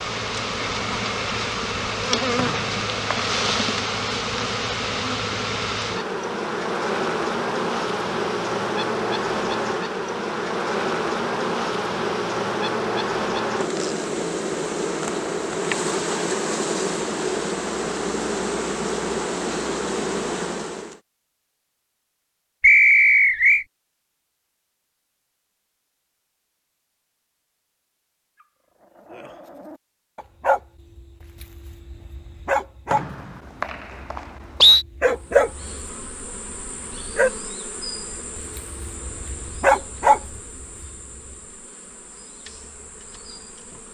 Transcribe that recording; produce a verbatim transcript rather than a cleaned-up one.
(no speech)